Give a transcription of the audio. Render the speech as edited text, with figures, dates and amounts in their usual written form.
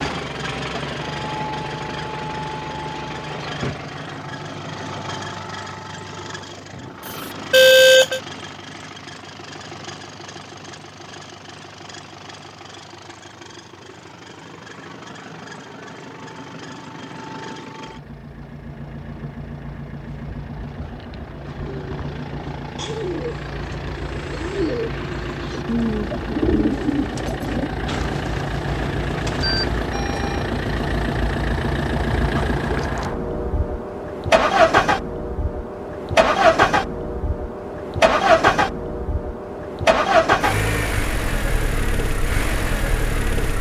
(no speech)